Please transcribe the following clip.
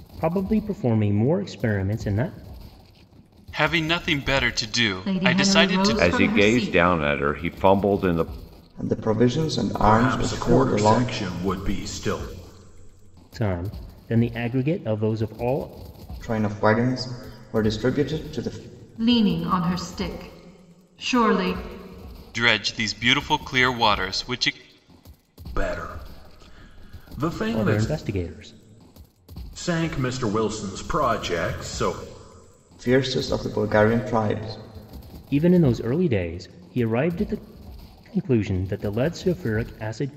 Probably performing more experiments in that. Having nothing better to do, I decided to... As he gazed down at her, he fumbled in the... And the provisions and arms of the quarter section would be still... time than the aggregate of those of all... train of wagons were distributed to the... Leaning on her stick. Surely... dredge these beautiful clear waters, which... better. The thing other investigators sank Mr. Wilson's project, so... fiercest of the Bulgarian tribes. Even in those early days, he arrived at the conclusion that the lead sulfuric acid